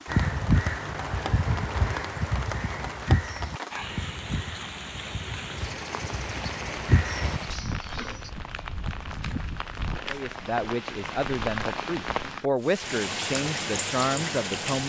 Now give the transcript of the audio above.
That which is other than the truth. For whiskers change the charms of the comb.